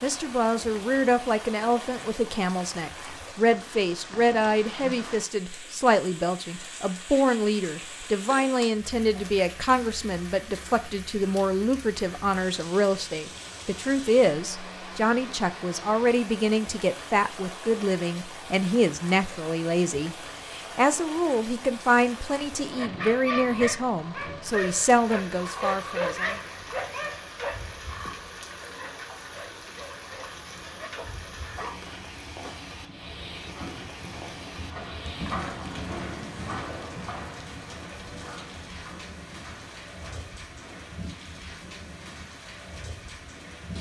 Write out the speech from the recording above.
Mr. Bowser reared up like an elephant with a camel's neck. Red-faced, red-eyed, heavy-fisted, slightly belching. A born leader, divinely intended to be a congressman but deflected to the more lucrative honors of real estate. The truth is, Johnny Chuck was already beginning to get fat with good living, and he is naturally lazy. As a rule, he can find plenty to eat very near his home, so he seldom goes far from his own.